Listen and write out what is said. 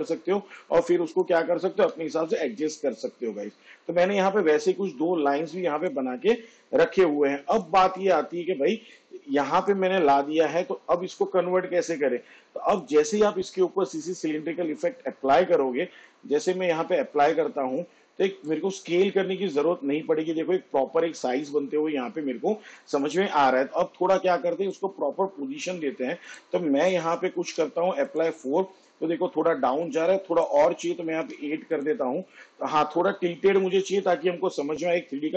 सकते हो और फिर उसको क्या कर सकते हो, अपने हिसाब से एडजस्ट कर सकते हो गाइस। तो मैंने यहाँ पे वैसे कुछ 2 लाइंस भी यहाँ पे बना के रखे हुए हैं। अब बात ये आती है कि भाई यहाँ पे मैंने ला दिया है, तो अब इसको कन्वर्ट कैसे करें। तो अब जैसे ही आप इसके ऊपर सीसी सिलिंड्रिकल इफेक्ट अप्लाई करोगे, जैसे मैं यहाँ पे अप्लाई करता हूं, तो एक मेरे को स्केल करने की जरूरत नहीं पड़ेगी। देखो एक प्रॉपर एक साइज बनते हुए यहाँ पे मेरे को समझ में आ रहा है। तो अब थोड़ा क्या करते हैं, उसको प्रॉपर पोजीशन देते हैं। तो मैं यहाँ पे कुछ करता हूँ अप्लाई 4, तो देखो थोड़ा डाउन जा रहा है, थोड़ा और चाहिए तो मैं यहाँ पे 8 कर देता हूँ। हाँ, थोड़ा टिल्टेड मुझे चाहिए ताकि हमको समझ में आए 3D का